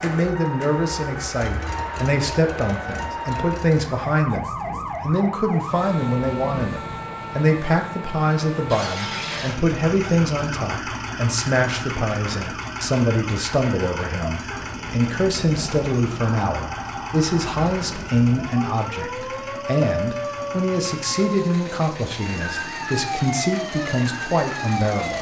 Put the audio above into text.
It made them nervous and excited, and they stepped on things and put things behind them, and then couldn't find them when they wanted them. And they packed the pies at the bottom and put heavy things on top and smashed the pies in. Somebody to stumble over him and curse him steadily for an hour is his highest aim and object, and when he has succeeded in accomplishing this, his conceit becomes quite unbearable.